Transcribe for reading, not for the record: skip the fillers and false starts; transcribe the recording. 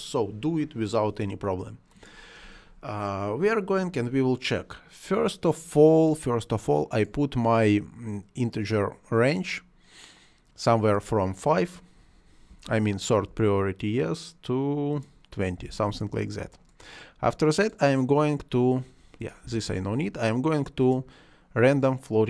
So do it without any problem. We are going and we will check. First of all, I put my integer range somewhere from 5, I mean sort priority yes, to 20, something like that. After that, I am going to, yeah, this I don't need, I am going to random floating